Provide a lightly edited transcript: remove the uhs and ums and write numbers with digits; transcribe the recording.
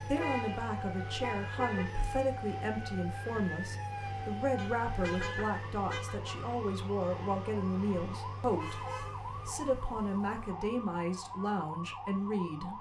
There on the back of a chair hung, pathetically empty and formless, the red wrapper with black dots that she always wore while getting the meals. Quote, "Sit upon a macadamized lounge and read."